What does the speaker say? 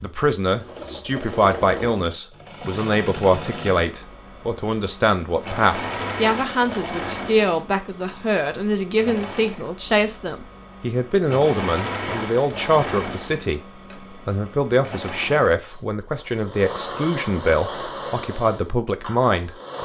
The prisoner, stupefied by illness, was unable to articulate or to understand what passed. The other hunters would steal back of the herd and at a given signal chase them. He had been an alderman under the old charter of the city, and had filled the office of sheriff when the question of the exclusion bill occupied the public mind.